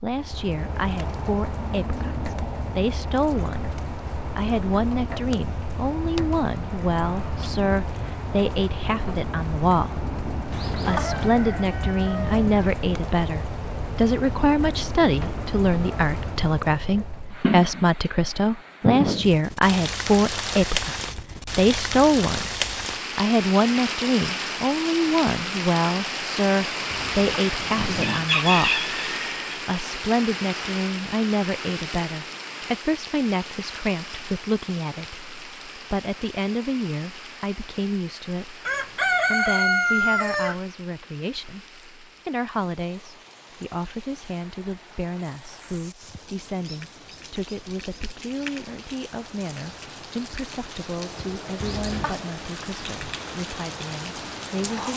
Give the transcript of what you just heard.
Last year I had 4 apricots. They stole one. I had 1 nectarine. Only 1. Well, sir, they ate half of it on the wall. A splendid nectarine. I never ate a better." "Does it require much study to learn the art of telegraphing?" asked Monte Cristo. "Last year I had 4 apricots. They stole one. I had 1 nectarine. Only 1. Well, sir, they ate half of it on the wall. A splendid nectarine. I never ate a better." At first my neck was cramped with looking at it, but at the end of a year I became used to it, and then we have our hours of recreation and our holidays. He offered his hand to the Baroness, who, descending, took it with a peculiarity of manner imperceptible to everyone but Monte Cristo. "Replied the man, raising his